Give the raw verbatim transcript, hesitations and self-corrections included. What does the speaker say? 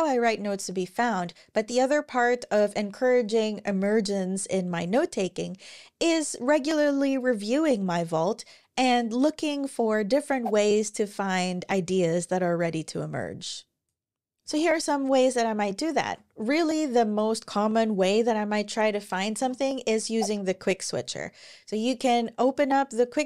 I write notes to be found. But the other part of encouraging emergence in my note-taking is regularly reviewing my vault and looking for different ways to find ideas that are ready to emerge. So here are some ways that I might do that. Really, the most common way that I might try to find something is using the quick switcher. So you can open up the quick